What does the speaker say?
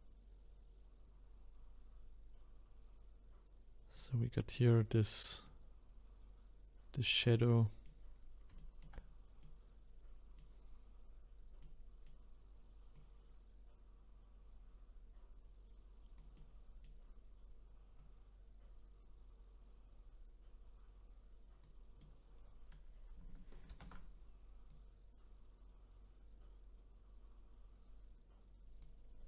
So we got here this shadow.